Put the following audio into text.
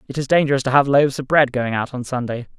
It is dangerous to have loaves of bread going out on Sunday.